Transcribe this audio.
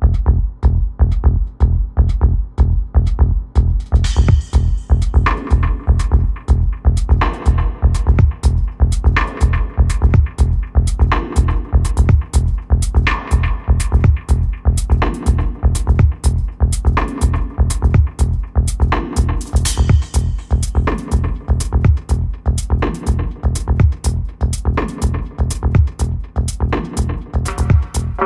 (no speech)